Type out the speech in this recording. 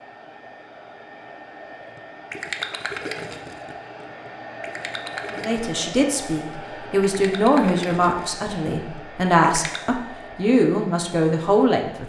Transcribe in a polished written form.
Later she did speak. It was to ignore his remarks utterly, and ask, "You must go the whole length of